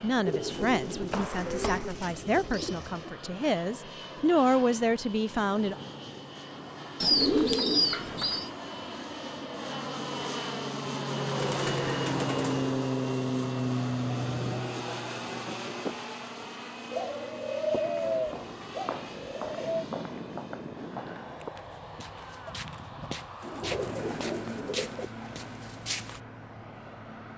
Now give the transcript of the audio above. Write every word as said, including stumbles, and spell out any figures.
None of his friends would consent to sacrifice their personal comfort to his, nor was there to be found in